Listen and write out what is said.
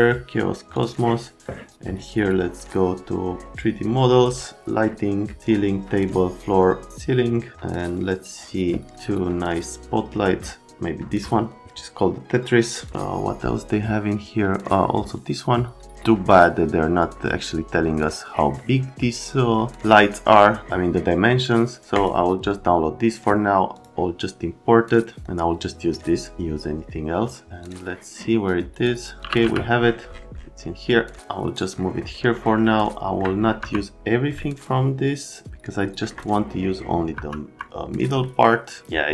Chaos Cosmos, and here let's go to 3D models, lighting, ceiling, table, floor, ceiling, and let's see 2 nice spotlights, maybe this one, which is called the Tetris. What else they have in here? Also this one. Too bad that they're not actually telling us how big these lights are, I mean the dimensions, so I will just download this for now. I'll just import it and I will just use this, use anything else, and let's see where it is. Okay, we have it, it's in here. I will just move it here for now. I will not use everything from this because I just want to use only the middle part. Yeah,